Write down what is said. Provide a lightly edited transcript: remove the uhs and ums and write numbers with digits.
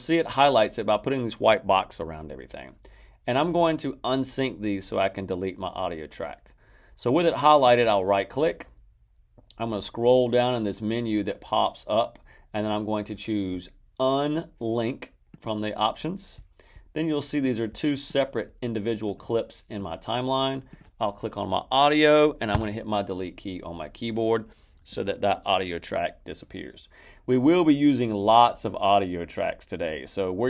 see it highlights it by putting this white box around everything. And I'm going to unsync these so I can delete my audio track. So with it highlighted, I'll right click. I'm going to scroll down in this menu that pops up, and then I'm going to choose unlink from the options. Then you'll see these are two separate individual clips in my timeline. I'll click on my audio, and I'm going to hit my delete key on my keyboard so that that audio track disappears. We will be using lots of audio tracks today, so we're